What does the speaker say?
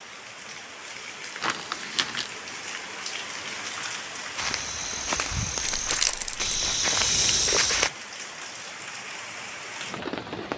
(no speech)